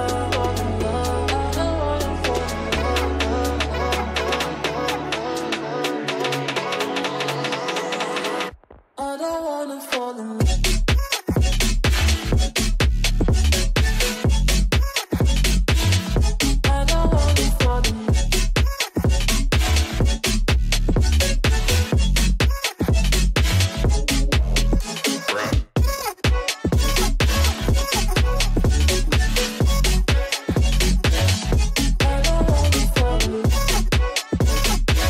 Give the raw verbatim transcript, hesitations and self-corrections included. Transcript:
(no speech)